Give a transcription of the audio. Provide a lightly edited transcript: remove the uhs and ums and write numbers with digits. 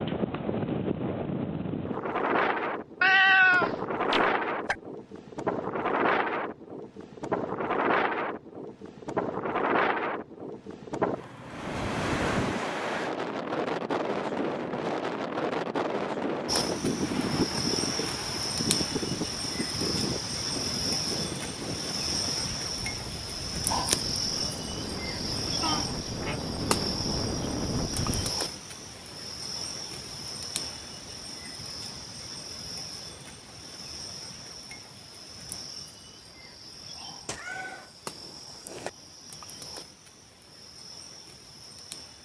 (no speech)